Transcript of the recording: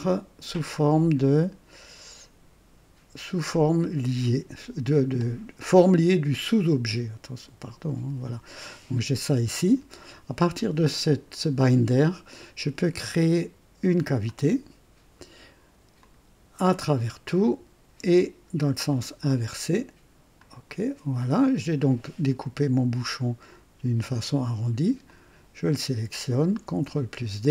sous forme liée, forme liée du sous-objet. Attention, pardon, hein, voilà. Donc j'ai ça ici. À partir de ce binder, je peux créer une cavité à travers tout et dans le sens inversé. Ok, voilà. J'ai donc découpé mon bouchon d'une façon arrondie. Je le sélectionne, CTRL+D.